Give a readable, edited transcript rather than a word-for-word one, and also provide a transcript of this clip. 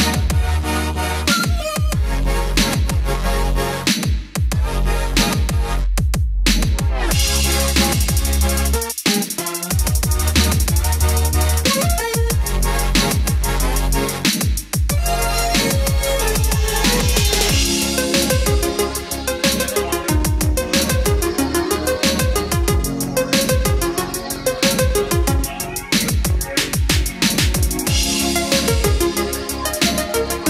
(no speech)